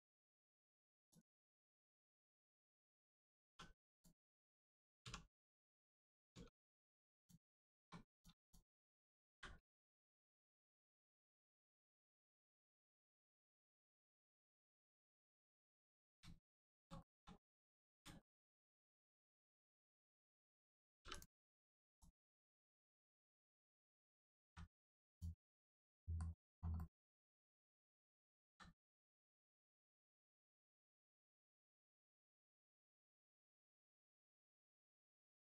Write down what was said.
(no speech)